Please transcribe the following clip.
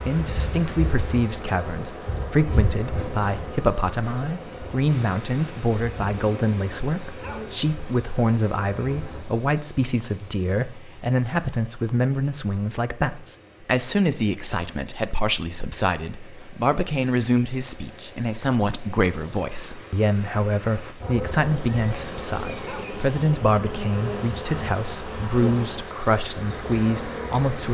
indistinctly perceived caverns, frequented by hippopotami, green mountains bordered by golden lacework, sheep with horns of ivory, a white species of deer, and inhabitants with membranous wings like bats. As soon as the excitement had partially subsided, Barbicane resumed his speech in a somewhat graver voice. Again, however, the excitement began to subside. President Barbicane reached his house, bruised, crushed, and squeezed almost to